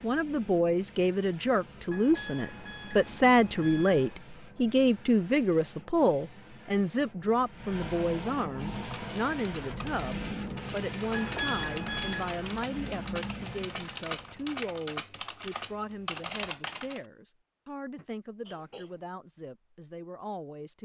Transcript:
One of the boys gave it a jerk to loosen it, but sad to relate, he gave too vigorous a pull, and Zip dropped from the boy's arms, not into the tub, but at one side, and by a mighty effort he gave himself 2 rolls which brought him to the head of the stairs. Hard to think of the doctor without Zip, as they were always together.